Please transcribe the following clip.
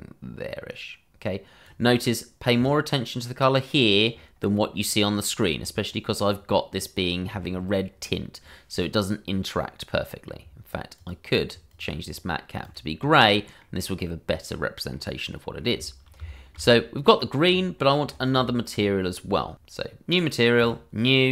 there-ish. Okay, notice, pay more attention to the colour here than what you see on the screen, especially because I've got this having a red tint, so it doesn't interact perfectly. In fact, I could change this matte cap to be grey, and this will give a better representation of what it is. So we've got the green, but I want another material as well. So new material, new,